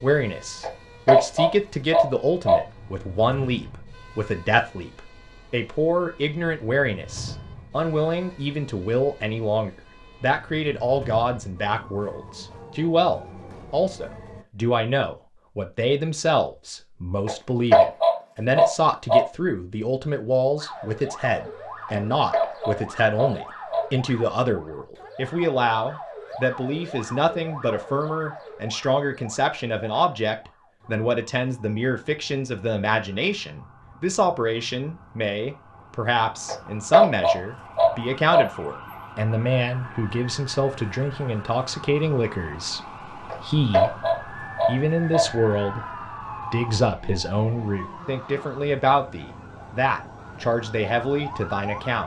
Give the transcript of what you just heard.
Weariness, which seeketh to get to the ultimate with one leap, with a death leap. A poor, ignorant weariness, unwilling even to will any longer. That created all gods and back worlds. Too well. Also, do I know what they themselves most believe in? And then it sought to get through the ultimate walls with its head, and not with its head only, into the other world. If we allow that belief is nothing but a firmer and stronger conception of an object than what attends the mere fictions of the imagination, this operation may, perhaps in some measure, be accounted for. And the man who gives himself to drinking intoxicating liquors, he, even in this world, digs up his own root. Think differently about thee, that charge they heavily to thine account.